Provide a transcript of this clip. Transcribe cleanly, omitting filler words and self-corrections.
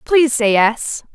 Please say yes.